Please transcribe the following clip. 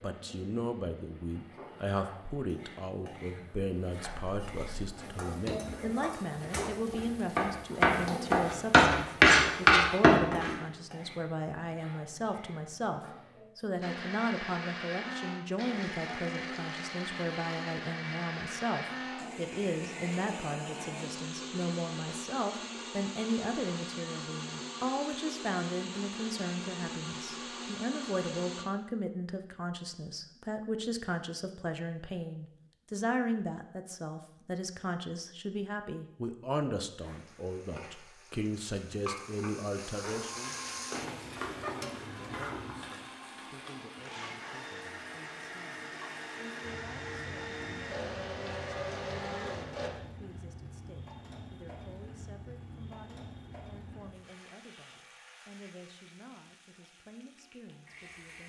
But you know, by the way, I have pulled it out of Bernard's power to assist Ptolemy. In like manner, it will be in reference to every material substance, which is born of that consciousness whereby I am myself to myself, so that I cannot, upon recollection, join with that present consciousness whereby I am now myself. It is, in that part of its existence, no more myself than any other immaterial being, all which is founded in the concern for happiness. The unavoidable concomitant of consciousness, that which is conscious of pleasure and pain, desiring that self that is conscious should be happy. We understand all that. Can you suggest any alteration? Pre-existent state, either wholly separate from body or forming any other body, and if they should not, it is plain experience would be against